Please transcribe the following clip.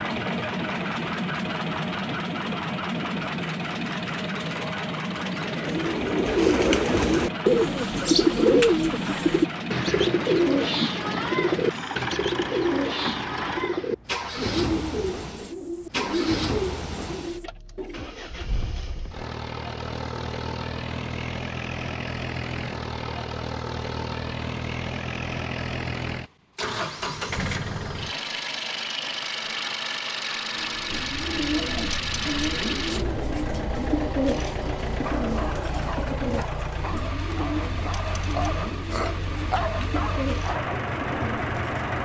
(no speech)